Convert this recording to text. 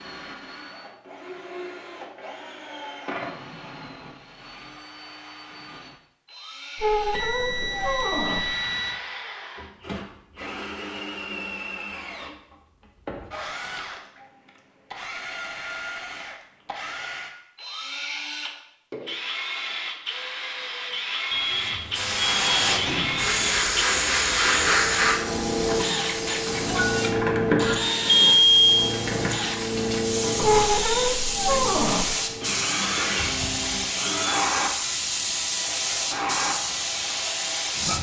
(no speech)